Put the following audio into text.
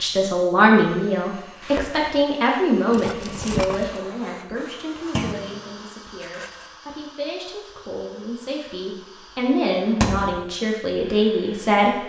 This alarming meal, expecting every moment to see the little man burst into a blaze and disappear, but he finished his coal in safety, and then, nodding cheerfully at Davy, said,